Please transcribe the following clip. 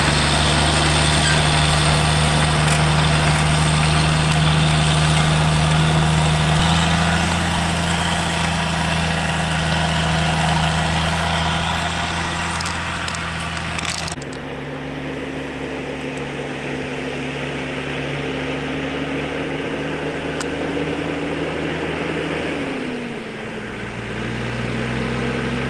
(no speech)